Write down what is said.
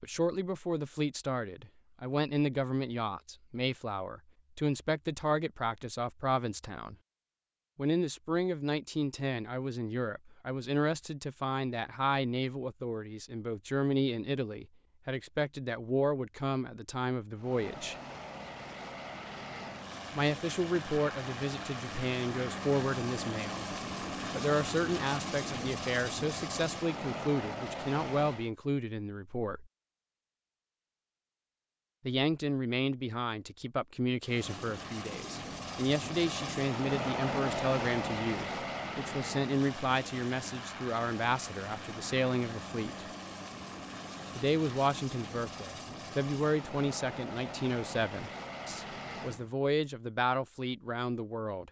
But shortly before the fleet started, I went in the government yacht, Mayflower, to inspect the target practice off Provincetown. When in the spring of 1910 I was in Europe, I was interested to find that high naval authorities in both Germany and Italy had expected that war would come at the time of the voyage. My official report of the visit to Japan goes forward in this mail, but there are certain aspects of the affair so successfully concluded which cannot well be included in the report. The Yankton remained behind to keep up communication for a few days, and yesterday she transmitted the Emperor's telegram to you, which was sent in reply to your message through our ambassador after the sailing of the fleet. Today was Washington's birthday. February 22, 1907, was the voyage of the battle fleet round the world.